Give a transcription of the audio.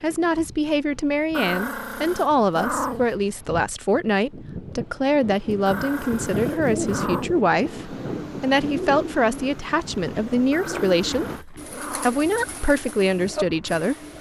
Has not his behavior to Marianne, and to all of us, for at least the last fortnight, declared that he loved and considered her as his future wife, and that he felt for us the attachment of the nearest relation? Have we not perfectly understood each other?